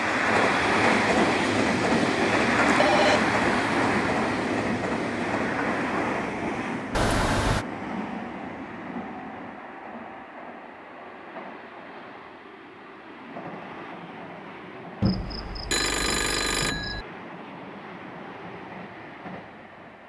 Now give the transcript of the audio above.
(no speech)